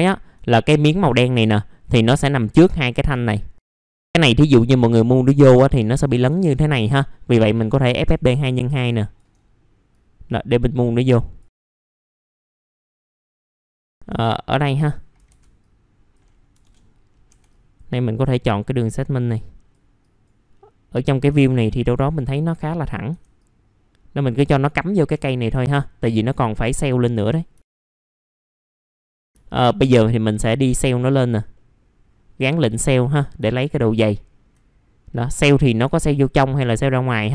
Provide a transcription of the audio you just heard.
á, là cái miếng màu đen này nè, thì nó sẽ nằm trước hai cái thanh này. Cái này thí dụ như mọi người mua nó vô á, thì nó sẽ bị lấn như thế này ha. Vì vậy mình có thể FFD 2x2 nè. Đó, để mình mua nó vô. Ở đây ha. Đây mình có thể chọn cái đường segment này. Ở trong cái view này thì đâu đó mình thấy nó khá là thẳng. Nên mình cứ cho nó cắm vô cái cây này thôi ha. Tại vì nó còn phải sale lên nữa đấy. Bây giờ thì mình sẽ đi sale nó lên nè. Gắn lệnh sale ha, để lấy cái độ dày. Đó, sale thì nó có sale vô trong hay là sale ra ngoài ha.